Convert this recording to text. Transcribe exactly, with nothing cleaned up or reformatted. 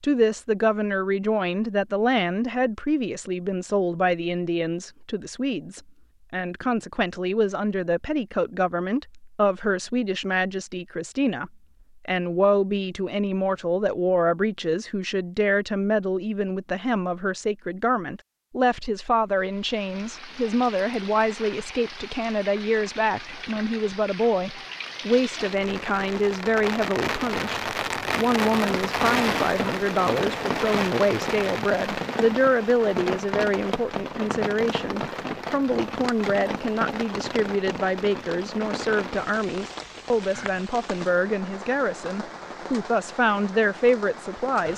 To this the governor rejoined that the land had previously been sold by the Indians to the Swedes, and consequently was under the petticoat government of her Swedish Majesty Christina, and woe be to any mortal that wore a breeches who should dare to meddle even with the hem of her sacred garment. Left his father in chains, his mother had wisely escaped to Canada years back, when he was but a boy. Waste of any kind is very heavily punished. One woman was fined five hundred dollars for throwing away stale bread. The durability is a very important consideration. Crumbly cornbread cannot be distributed by bakers nor served to armies. Obus van Poffenburgh and his garrison, who thus found their favorite supplies,